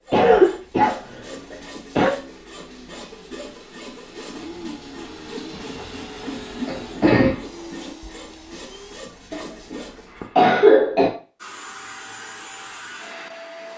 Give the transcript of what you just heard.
(no speech)